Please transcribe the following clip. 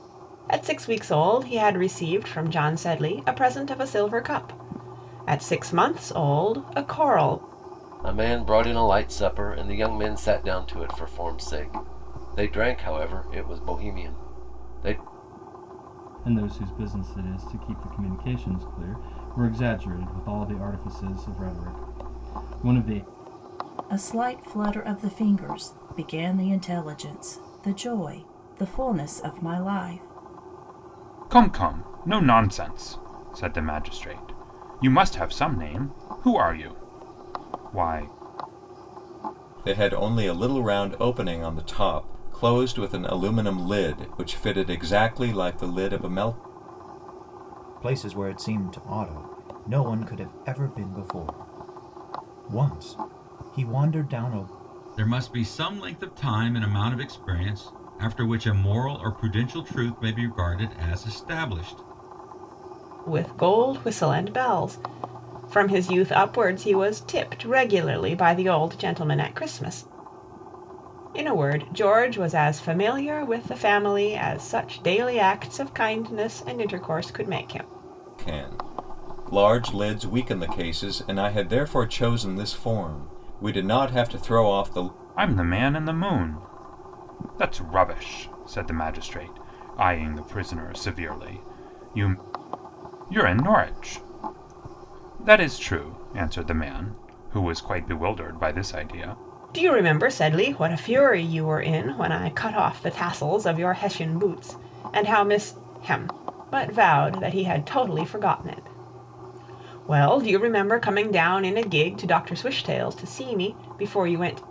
At 6 weeks old he had received from John Sedley a present of a silver cup. At 6 months old, a coral. A man brought in a light supper, and the young men sat down to it for form's sake. They drank, however, it was Bohemian. And those whose business it is to keep the communications clear were exaggerated with all the artifices of rhetoric. A slight flutter of the fingers began the intelligence, the joy, the fullness of my life. Come, no nonsense, said the magistrate. You must have some name. Who are you? Why, it had only a little round opening on the top, closed with an aluminum lid, which fitted exactly like the lid of a places where it seemed to Otto no one could have ever been before. Once he wandered down There must be some length of time and amount of experience after which a moral or prudential truth may be regarded as established. With gold whistle and bells. From his youth upwards he was tipped regularly by the old gentleman at Christmas. In a word, George was as familiar with the family as such daily acts of kindness and intercourse could make him. Large lids weaken the cases, and I had therefore chosen this form. We did not have to throw off the... I'm the man in the moon. That's rubbish, said the magistrate, eyeing the prisoner severely. You're in Norwich. That is true, answered the man, who was quite bewildered by this idea. Do you remember, Sedley, what a fury you were in when I cut off the tassels of your Hessian boots, and how Miss but vowed that he had totally forgotten it. Well, do you remember coming down in a gig to Dr. Swishtail's to see me before you went